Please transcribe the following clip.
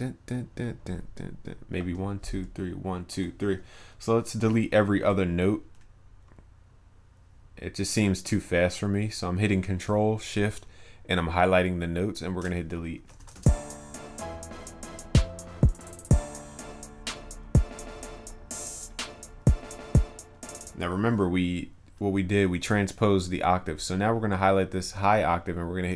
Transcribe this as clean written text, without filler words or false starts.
Maybe 1, 2, 3, 1, 2, 3. So let's delete every other note. It just seems too fast for me. So I'm hitting Control, Shift, and I'm highlighting the notes, and we're gonna hit delete. Now remember, we transposed the octave. So now we're gonna highlight this high octave, and we're gonna hit